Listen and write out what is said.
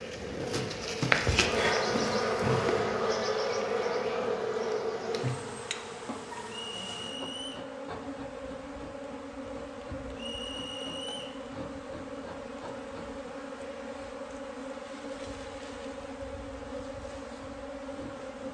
(no speech)